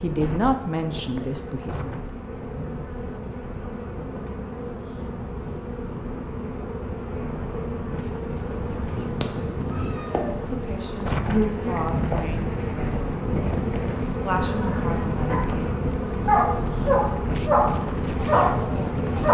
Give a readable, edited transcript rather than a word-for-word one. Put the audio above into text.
He did not mention this to his dad. It's a patient moved far from rain and snow. It's splashing hard on letter paper.